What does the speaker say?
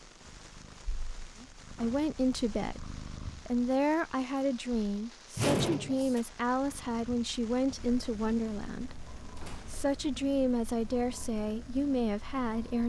I went into bed, and there I had a dream, such a dream as Alice had when she went into Wonderland. Such a dream as I dare say you may have had ere